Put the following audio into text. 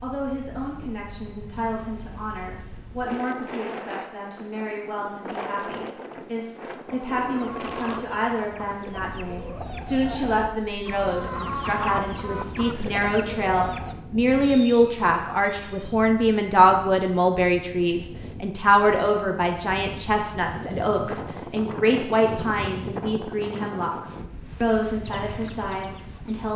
Although his own connections entitled him to honor, what more could he expect than to marry wealth and be happy? If happiness could come to either of them in that way. Soon she left the main road and struck out into a steep, narrow trail, merely a mule track arched with hornbeam and dogwood and mulberry trees, and towered over by giant chestnuts and oaks and great white pines and deep green hemlocks. Rose and sat at her side and held